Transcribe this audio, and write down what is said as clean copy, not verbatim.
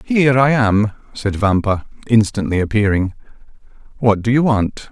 "Here I am," said Vampa, instantly appearing. "What do you want?"